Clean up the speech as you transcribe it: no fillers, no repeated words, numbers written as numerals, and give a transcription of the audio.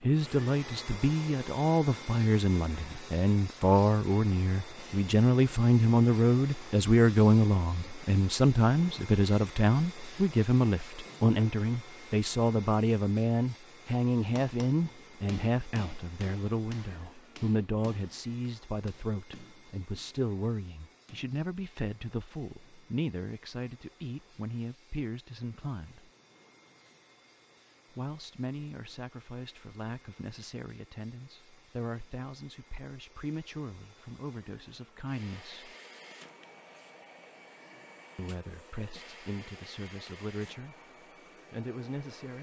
His delight is to be at all the fires in London, and far or near. We generally find him on the road as we are going along, and sometimes, if it is out of town, we give him a lift. On entering, they saw the body of a man hanging half in and half out of their little window, whom the dog had seized by the throat, and was still worrying. He should never be fed to the full, neither excited to eat when he appears disinclined. Whilst many are sacrificed for lack of necessary attendance, there are thousands who perish prematurely from overdoses of kindness. Whether pressed into the service of literature, and it was necessary